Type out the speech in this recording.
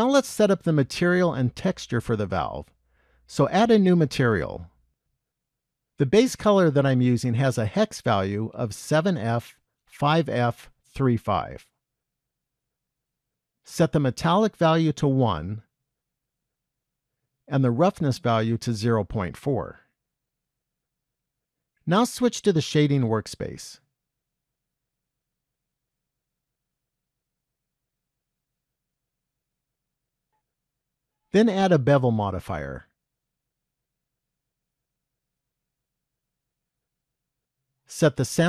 Now let's set up the material and texture for the valve. So add a new material. The base color that I'm using has a hex value of 7F5F35. Set the metallic value to 1 and the roughness value to 0.4. Now switch to the shading workspace. Then add a bevel modifier. Set the sample